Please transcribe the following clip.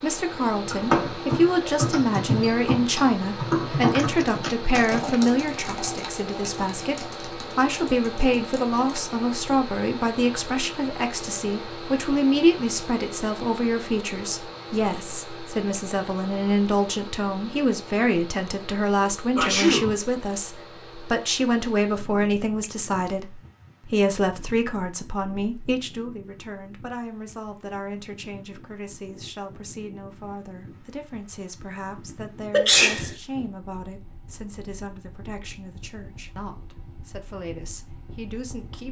Mr. Carleton, if you will just imagine we are in China, and introduct a pair of familiar chopsticks into this basket, I shall be repaid for the loss of a strawberry by the expression of ecstasy which will immediately spread itself over your features." "Yes," said Mrs. Evelyn in an indulgent tone, "he was very attentive to her last winter when she was with us, but she went away before anything was decided. He has left 3 cards upon me, each duly returned, but I am resolved that our interchange of courtesies shall proceed no farther. The difference is, perhaps, that there is less shame about it, since it is under the protection of the church." "Not," said Philetus, "he doosn't keep